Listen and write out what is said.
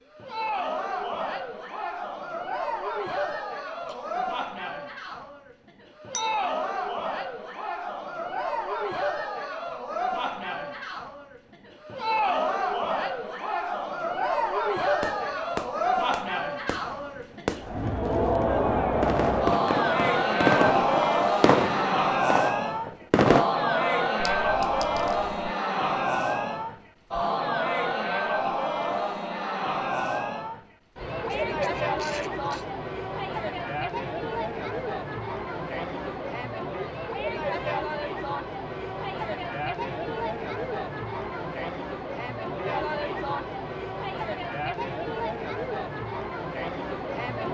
(no speech)